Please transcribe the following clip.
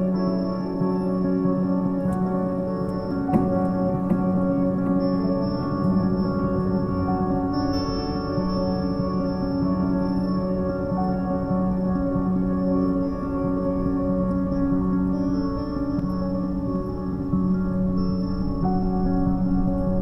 (no speech)